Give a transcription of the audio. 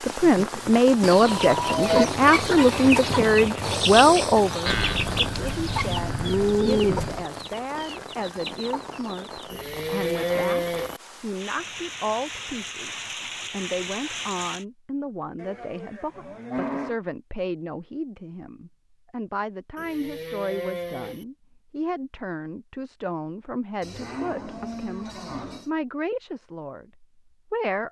The prince made no objections, and after looking the carriage well over, the servant said, "It is as bad as it is smart." And with that, he knocked it all to pieces, and they went on in the one that they had bought. But the servant paid no heed to him, and by the time his story was done, he had turned to stone from head to foot. Asked him, "My gracious lord, where